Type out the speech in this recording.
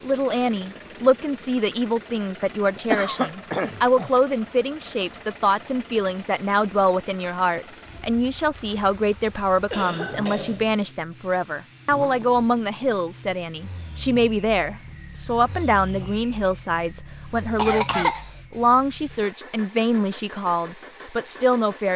Little Annie, look and see the evil things that you are cherishing. I will clothe in fitting shapes the thoughts and feelings that now dwell within your heart, and you shall see how great their power becomes unless you banish them forever. How will I go among the hills, said Annie. She may be there. So up and down the green hillsides went her little feet. Long she searched and vainly she called, but still no fairy